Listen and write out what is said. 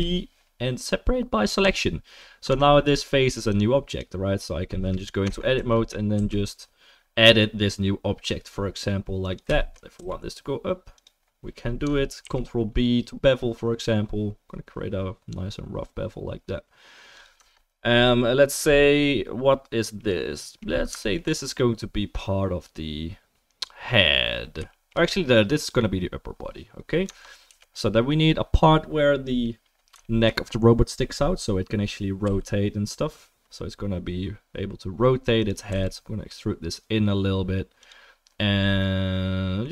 P and separate by selection. So now this face is a new object, right? So I can then just go into edit mode and then just edit this new object, for example, like that. If we want this to go up, we can do it. Control B to bevel, for example. I'm gonna create a nice and rough bevel like that. Let's say, what is this? Let's say this is going to be part of the head. Actually, this is going to be the upper body, okay? So then we need a part where the neck of the robot sticks out, so it can actually rotate and stuff. So it's going to be able to rotate its head. So I'm going to extrude this in a little bit. And